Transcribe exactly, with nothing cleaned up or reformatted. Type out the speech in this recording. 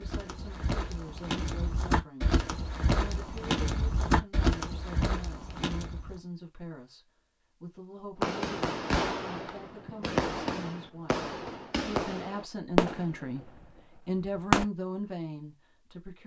legislative years that he delayed suffering. During the period that he was imprisoned for seven months in one of the prisons of Paris, with the hope of liberty, back accompanied him and his wife. He had been absent in the country, endeavoring, though in vain, to procure